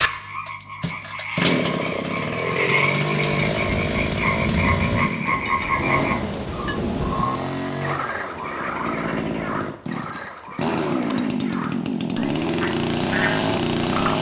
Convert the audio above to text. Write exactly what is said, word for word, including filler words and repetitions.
(no speech)